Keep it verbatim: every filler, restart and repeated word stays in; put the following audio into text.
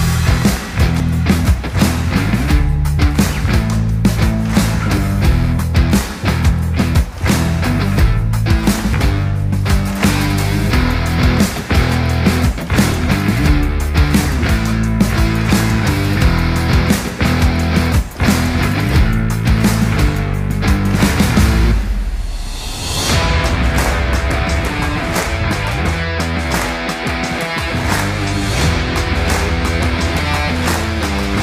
(no speech)